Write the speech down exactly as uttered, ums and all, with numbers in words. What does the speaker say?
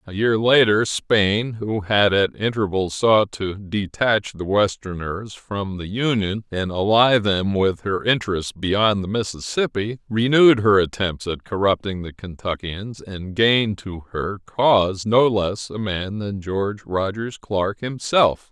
A year later, Spain, who had at intervals sought to detach the Westerners from the Union and ally them with her interests beyond the Mississippi, renewed her attempts at corrupting the Kentuckians and gained to her cause no less a man than George Rogers Clark himself.